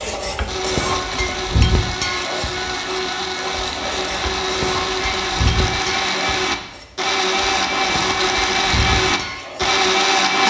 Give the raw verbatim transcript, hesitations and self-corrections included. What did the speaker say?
(no speech)